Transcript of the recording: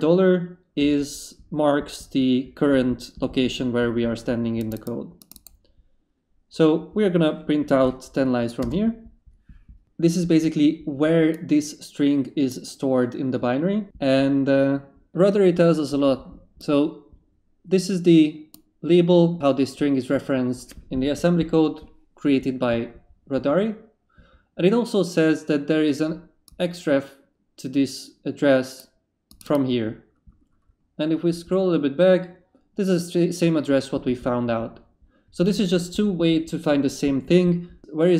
$$ marks the current location where we are standing in the code. So we are going to print out 10 lines from here. This is basically where this string is stored in the binary, and Rotary tells us a lot. So this is the label, how this string is referenced in the assembly code created by Rodari. And it also says that there is an xref to this address from here. And if we scroll a little bit back, this is the same address what we found out. So this is just two ways to find the same thing. Where is